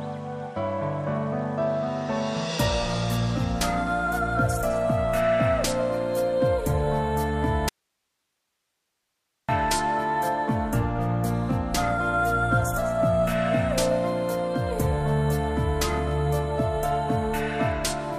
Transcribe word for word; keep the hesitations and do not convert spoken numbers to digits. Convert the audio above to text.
(no speech)